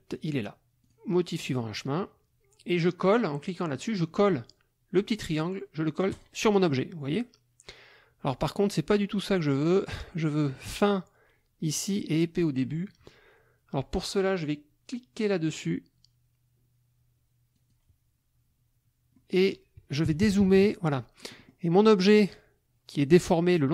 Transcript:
il est là. Motif suivant un chemin, et je colle, en cliquant là-dessus, je colle le petit triangle, je le colle sur mon objet, vous voyez? Alors par contre, c'est pas du tout ça que je veux fin ici et épais au début. Alors pour cela, je vais cliquer là-dessus, et je vais dézoomer, voilà. Et mon objet qui est déformé le long